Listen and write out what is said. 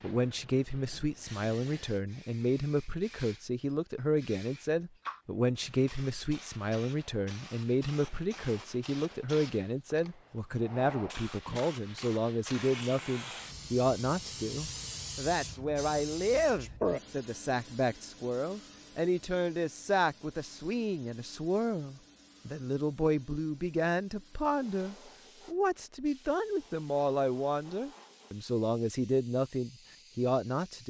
But when she gave him a sweet smile in return, and made him a pretty curtsey, he looked at her again and said, "What could it matter what people called him, so long as he did nothing he ought not to do?" "That's where I live," said the sack-backed squirrel, and he turned his sack with a swing and a swirl. Then Little Boy Blue began to ponder, "What's to be done with them all, I wonder?" So long as he did nothing he ought not to do.